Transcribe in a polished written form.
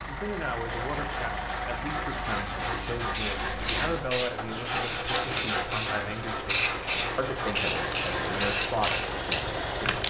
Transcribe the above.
Continue now with the water chest at these two times shows here Arabella and Elizabeth on that angry state. Hard to think of it in their spot.